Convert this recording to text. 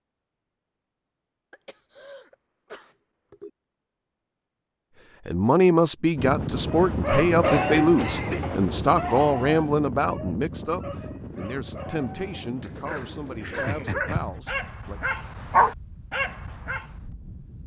And money must be got to sport and pay up if they lose. And the stock all rambling about and mixed up, and there's a temptation to collar somebody's calves or pals.